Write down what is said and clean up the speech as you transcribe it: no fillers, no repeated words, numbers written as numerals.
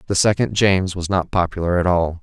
The second James was not popular at all.